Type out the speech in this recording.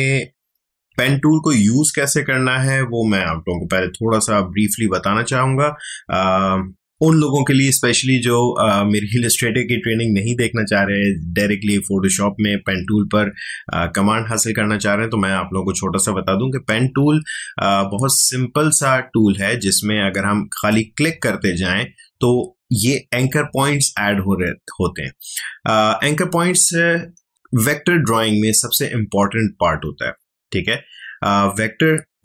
Pen tool को use कैसे करना है वो मैं आप लोगों को पहले थोड़ा सा ब्रीफली बताना चाहूंगा। उन लोगों के लिए स्पेशली जो मेरी इलस्ट्रेटर की ट्रेनिंग नहीं देखना चाह रहे हैं, डायरेक्टली फोटोशॉप में पेन टूल पर कमांड हासिल करना चाह रहे हैं, तो मैं आप लोगों को छोटा सा बता दूं कि पेन टूल बहुत सिंपल सा टूल है जिसमें अगर हम खाली क्लिक करते जाएं तो ये एंकर पॉइंट्स ऐड होते हैं। एंकर पॉइंट्स वेक्टर ड्राइंग में सबसे इंपॉर्टेंट पार्ट होता है, ठीक है। वेक्टर